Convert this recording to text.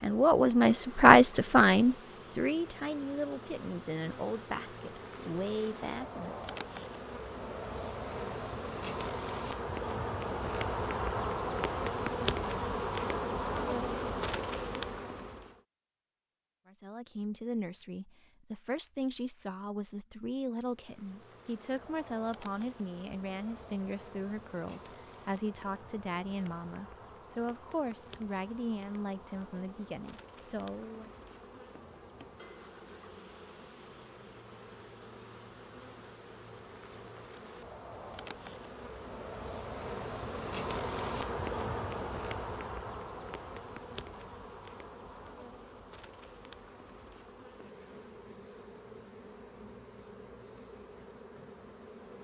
And what was my surprise to find 3 tiny little kittens in an old basket way back in the Marcella came to the nursery. The first thing she saw was the 3 little kittens. He took Marcella upon his knee and ran his fingers through her curls as he talked to Daddy and Mama. So of course, Raggedy Ann liked him from the beginning.